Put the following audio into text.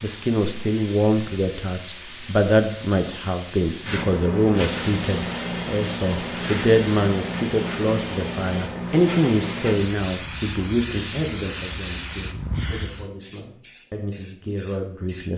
The skin was still warm to the touch, but that might have been because the room was heated. Also, the dead man was seated close to the fire. Anything you say now could be used in evidence against you. Mrs. Gilroy briefly